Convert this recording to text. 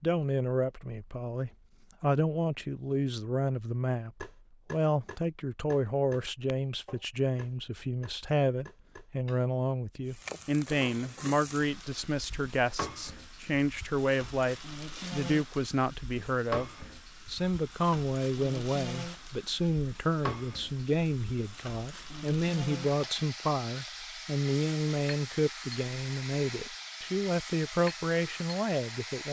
Don't interrupt me, Polly. I don't want you to lose the run of the map. Well, take your toy horse, James Fitzjames, if you must have it, and run along with you." In vain. Marguerite dismissed her guests, changed her way of life. The Duke was not to be heard of. Simba Kongway went away, but soon returned with some game he had caught, and then he brought some fire, and the young man cooked the game and ate it. "She left the appropriation leg, if it